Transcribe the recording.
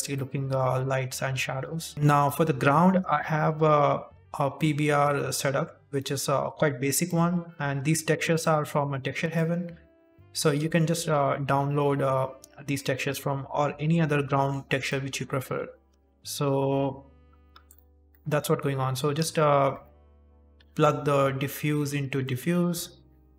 looking lights and shadows. Now for the ground, I have a PBR setup, which is a quite basic one, and these textures are from Texture Heaven. So you can just download these textures from or any other ground texture which you prefer. So that's what's going on. So just plug the diffuse into diffuse,